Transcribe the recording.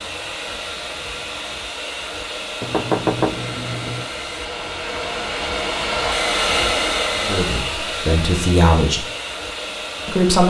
Go into theology. Groups on